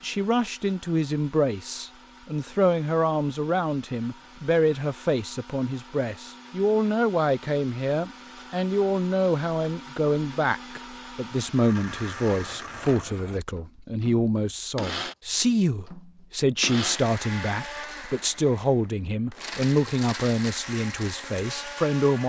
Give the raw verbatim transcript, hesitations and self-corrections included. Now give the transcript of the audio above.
She rushed into his embrace, and throwing her arms around him, buried her face upon his breast. "You all know why I came here, and you all know how I'm going back." At this moment his voice faltered a little, and he almost sobbed. "See you," said she, starting back, but still holding him, and looking up earnestly into his face. "Friend Omar,